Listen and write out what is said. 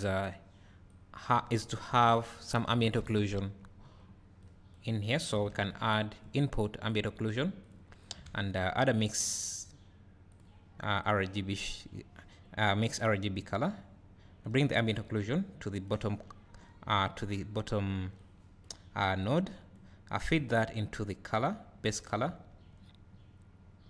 is to have some ambient occlusion in here, so we can add input ambient occlusion and add a mix RGB color. Bring the ambient occlusion to the bottom node. Feed that into the color, base color,